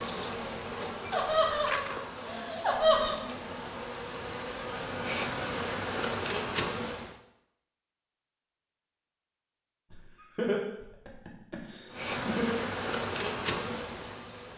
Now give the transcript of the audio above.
(no speech)